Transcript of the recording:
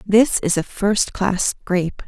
This is a first-class grape.